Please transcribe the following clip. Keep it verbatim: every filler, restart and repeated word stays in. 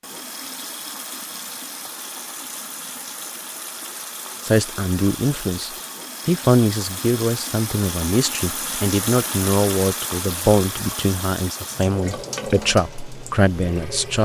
First, undue influence. He found Missus Gilroy something of a mystery and did not know what was the bond between her and her family. The trap, cried Bernard.